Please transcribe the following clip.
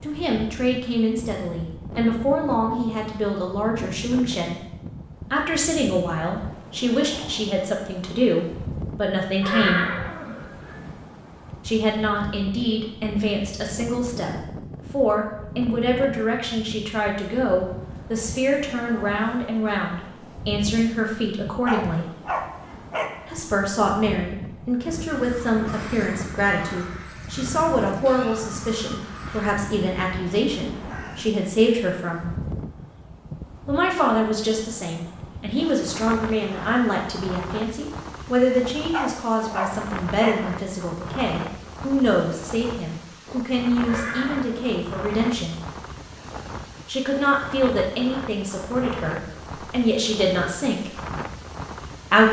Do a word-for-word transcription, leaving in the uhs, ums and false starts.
To him, trade came in steadily, and before long he had to build a larger shoeing shed. After sitting a while, she wished she had something to do, but nothing came. She had not, indeed, advanced a single step, for, in whatever direction she tried to go, the sphere turned round and round, answering her feet accordingly. Hesper sought Mary, and kissed her with some appearance of gratitude. She saw what a horrible suspicion, perhaps even accusation, she had saved her from. Well, my father was just the same, and he was a stronger man than I'm like to be, I fancy. Whether the change was caused by something better than physical decay, who knows save him, who can use even decay for redemption? She could not feel that anything supported her, and yet she did not sink.